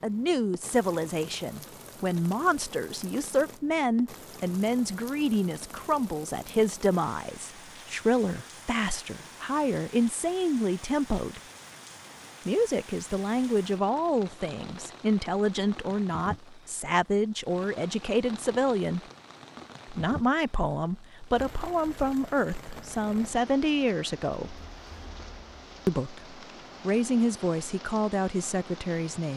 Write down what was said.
a new civilization, when monsters usurp men and men's greediness crumbles at his demise. Shriller, faster, higher, insanely tempoed. Music is the language of all things, intelligent or not, savage or educated civilian. Not my poem, but a poem from Earth some 70 years ago. The book. Raising his voice, he called out his secretary's name.